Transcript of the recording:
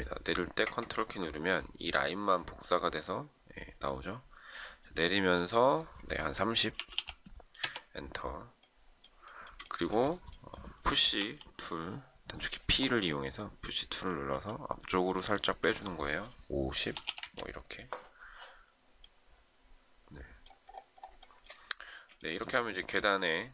내릴 때 컨트롤 키 누르면 이 라인만 복사가 돼서 나오죠. 내리면서 한 30 엔터, 그리고 푸시 툴 단축키 P를 이용해서 푸시 툴을 눌러서 앞쪽으로 살짝 빼주는 거예요. 50 뭐 이렇게. 네, 이렇게 하면 이제 계단에